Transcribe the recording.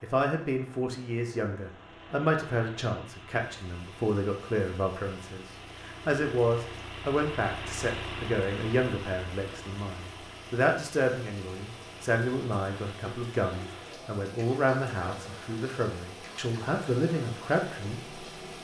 If I had been 40 years younger, I might have had a chance of catching them before they got clear of our premises. As it was, I went back to set going a younger pair of legs than mine. Without disturbing anybody, Samuel and I got a couple of guns and went all round the house and through the shrubbery. "She'll have the living of Crabtree,"